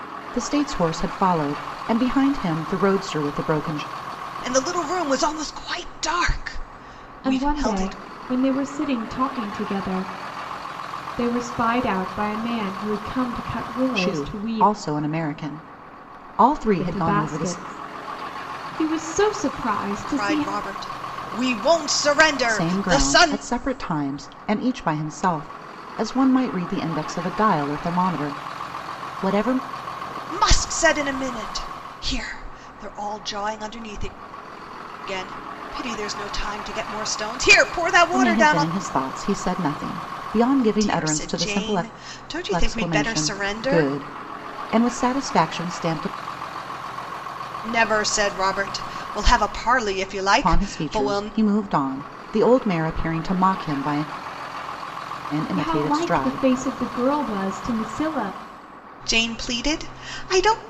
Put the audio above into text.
The State's horse had followed, and behind him the roadster with the broken and the little room was almost quite dark. And one day, when they were sitting talking together, they were spied out by a man who had come to cut willows to weave. Also an American. All three had gone over this. He was so surprised to see Robert. We won't surrender! Same ground, at separate times, and each by himself, as one might read the index of a dial or thermometer. Whatever Musk said in a minute. Here, they're all jawing underneath it. Again, pity there's no time to get more stones. Here, pour that water down on... In his thoughts, he said nothing, beyond giving utterance to the simple don't you think we'd better surrender? Good. And with satisfaction stamped Never, said Robert. We'll have a parley if you like. Upon his features, he moved on, the old mare appearing to mock him by an imitative stride. How like the face of the girl was to Missilla. Jane pleaded. I don't